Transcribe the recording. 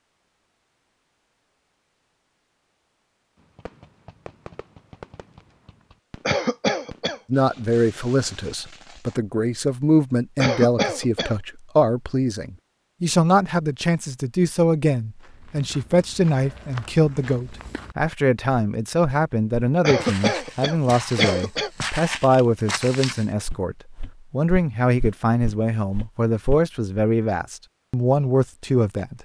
Not very felicitous, but the grace of movement and delicacy of touch are pleasing. You shall not have the chances to do so again. And she fetched a knife and killed the goat. After a time, it so happened that another king, having lost his way, passed by with his servants and escort, wondering how he could find his way home, for the forest was very vast. One worth 2 of that.